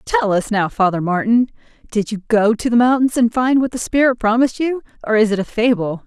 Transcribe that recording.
Tell us now, Father Martin. Did you go to the mountains and find what the spirit promised you, or is it a fable?